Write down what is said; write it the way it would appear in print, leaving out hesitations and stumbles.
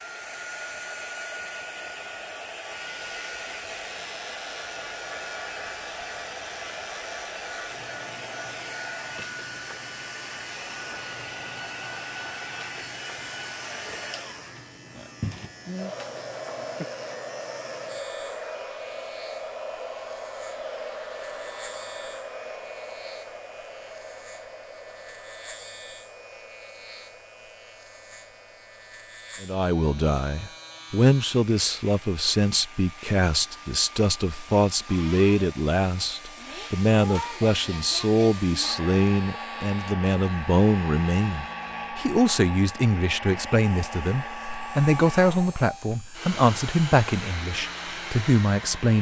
And I will die. When shall this slough of sense be cast, this dust of thoughts be laid at last, the man of flesh and soul be slain, and the man of bone remain? He also used English to explain this to them, and they got out on the platform and answered him back in English, to whom I explained